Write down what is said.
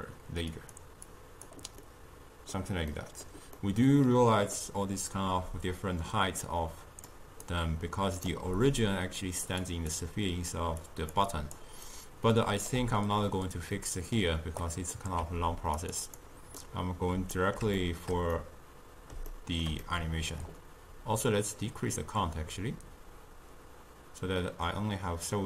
later. Something like that. We do realize all these kind of different heights of them because the origin actually stands in the sphere of the button. But I think I'm not going to fix it here because it's kind of a long process. I'm going directly for the animation. Also, let's decrease the count actually, so that I only have 7